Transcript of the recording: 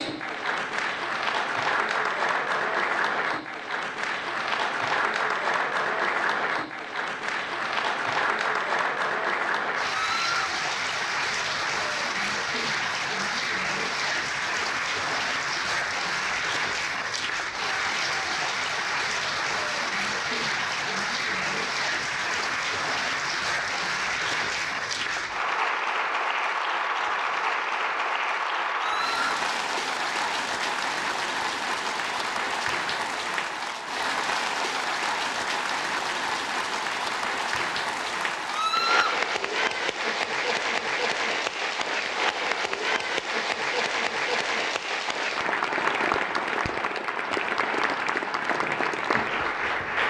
(no speech)